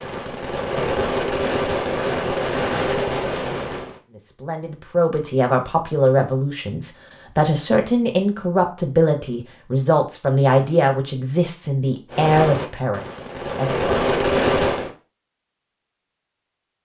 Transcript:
The splendid probity of our popular revolutions, that a certain incorruptibility results from the idea which exists in the air of Paris,